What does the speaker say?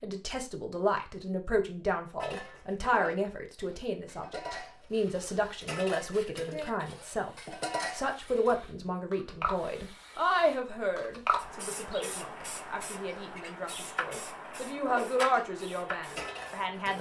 a detestable delight at an approaching downfall, untiring efforts to attain this object, means of seduction no less wicked than crime itself. Such were the weapons Marguerite employed. "I have heard," said the supposed monk, after he had eaten and drunk his fill, "that you have good archers in your band." "For having had